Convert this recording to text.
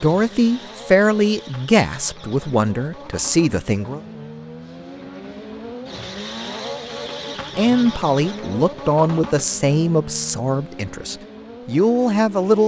Dorothy fairly gasped with wonder to see the thing grow. And Polly looked on with the same absorbed interest. "You'll have a little